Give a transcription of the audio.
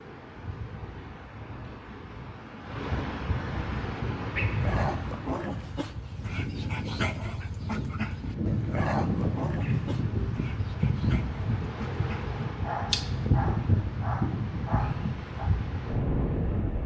(no speech)